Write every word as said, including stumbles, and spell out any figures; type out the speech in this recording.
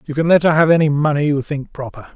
You can let her have any money you think proper.